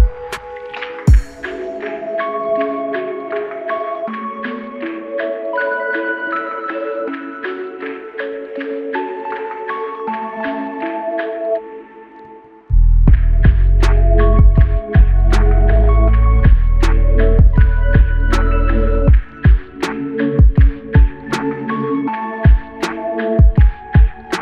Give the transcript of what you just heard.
(no speech)